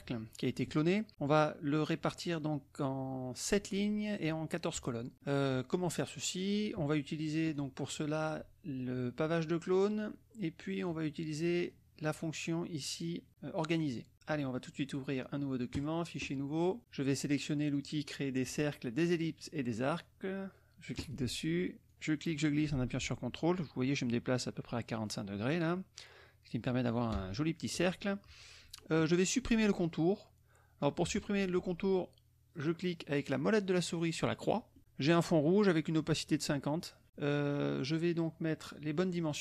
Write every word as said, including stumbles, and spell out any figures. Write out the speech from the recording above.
qui a été cloné. On va le répartir donc en sept lignes et en quatorze colonnes. Euh, comment faire ceci? On va utiliser donc pour cela le pavage de clone et puis on va utiliser la fonction ici euh, organiser. Allez, on va tout de suite ouvrir un nouveau document, fichier nouveau. Je vais sélectionner l'outil créer des cercles, des ellipses et des arcs. Je clique dessus, je clique, je glisse en appuyant sur contrôle. Vous voyez, je me déplace à peu près à quarante-cinq degrés là, ce qui me permet d'avoir un joli petit cercle. Euh, je vais supprimer le contour. Alors pour supprimer le contour, je clique avec la molette de la souris sur la croix. J'ai un fond rouge avec une opacité de cinquante. Euh, je vais donc mettre les bonnes dimensions.